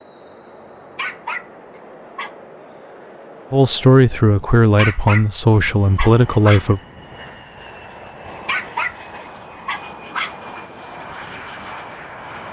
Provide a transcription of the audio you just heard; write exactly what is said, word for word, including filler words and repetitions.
The whole story threw a queer light upon the social and political life of